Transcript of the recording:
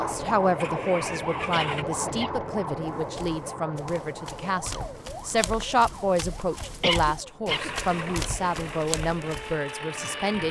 However, the horses were climbing the steep acclivity which leads from the river to the castle. Several shop boys approached the last horse, from whose saddle bow a number of birds were suspended.